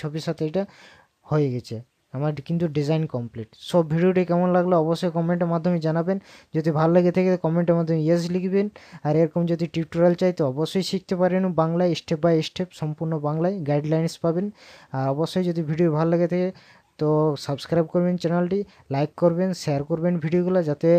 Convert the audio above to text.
ছবির সাথে এটা হয়ে গেছে। আমার কিন্তু ডিজাইন কমপ্লিট। সব ভিডিওটি কেমন লাগলো অবশ্যই কমেন্টের মাধ্যমে জানাবেন। যদি ভালো লেগে থাকে কমেন্টের মাধ্যমে ইয়েস লিখবেন। আর এরকম যদি টিউটোরিয়াল চাই তো অবশ্যই শিখতে পারেন বাংলায়, স্টেপ বাই স্টেপ সম্পূর্ণ বাংলায় গাইডলাইন্স পাবেন। আর অবশ্যই যদি ভিডিও ভালো লেগে থাকে তো সাবস্ক্রাইব করবেন চ্যানেলটি, লাইক করবেন, শেয়ার করবেন ভিডিওগুলো, যাতে